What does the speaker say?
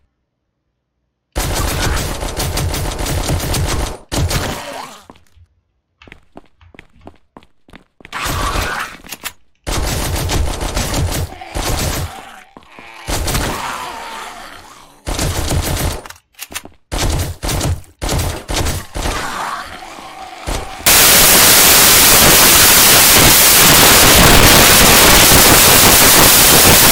(no speech)